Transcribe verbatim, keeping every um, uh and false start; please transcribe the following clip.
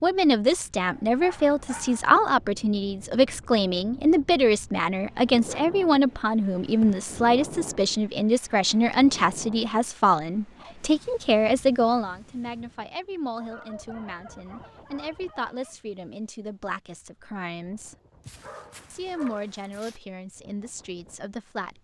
Women of this stamp never fail to seize all opportunities of exclaiming, in the bitterest manner, against everyone upon whom even the slightest suspicion of indiscretion or unchastity has fallen, taking care as they go along to magnify every molehill into a mountain, and every thoughtless freedom into the blackest of crimes. See a more general appearance in the streets of the flat